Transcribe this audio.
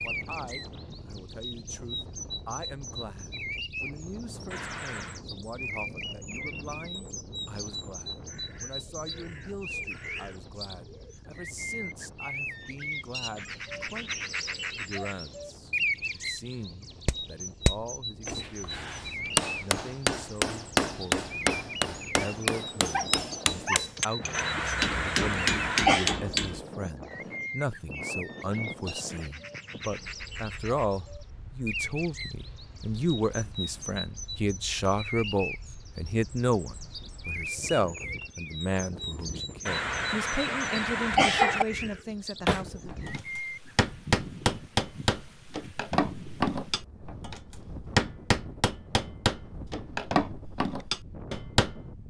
But I will tell you the truth, I am glad. When the news first came from Wadi Halfa that you were blind, I was glad. When I saw you in Hill Street, I was glad. Ever since, I have been glad. Quite Durrance. It seemed that in all his experience, nothing so horrible ever occurred as this outburst of woman with Ethne's friend. Nothing so unforeseen. But after all, you told me, and you were Ethne's friend. He had shot her both, and hit no one but herself and the man for whom she cared. Miss Peyton entered into the situation of things at the house of the...